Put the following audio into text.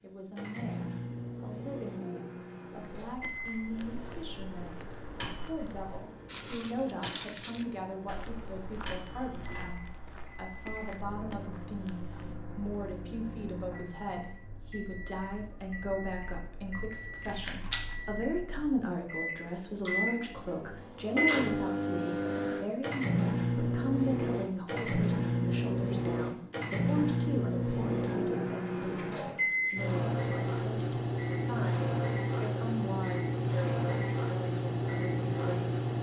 It was a man, a living man, a black Indian fisherman, poor devil, who no doubt had come to gather what he could before harvest time. I saw the bottom of his dinghy, moored a few feet above his head. He would dive and go back up in quick succession. A very common article of dress was a large cloak, generally without sleeves, very neat, commonly covering the whole person from the shoulders down. It formed, too, an important item of everyday travel. No one so explained. Besides, it's unwise to carry around traveling towards other parties.